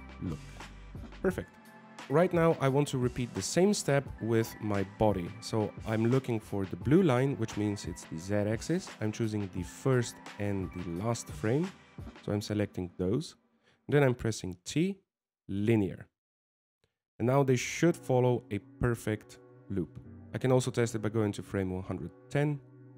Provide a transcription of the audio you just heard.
look. Perfect. Right now, I want to repeat the same step with my body. So I'm looking for the blue line, which means it's the Z-axis. I'm choosing the first and the last frame. So I'm selecting those. Then I'm pressing T, linear. And now they should follow a perfect loop. I can also test it by going to frame 110